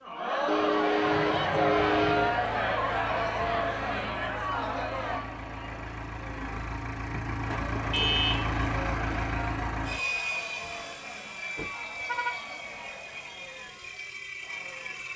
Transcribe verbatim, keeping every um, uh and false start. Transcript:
(no speech)